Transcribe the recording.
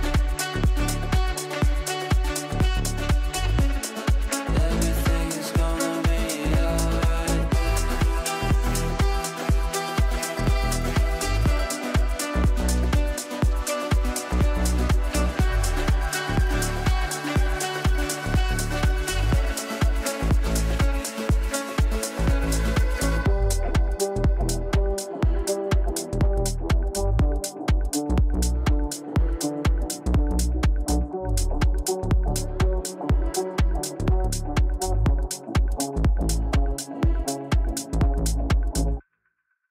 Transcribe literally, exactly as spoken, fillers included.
(no speech)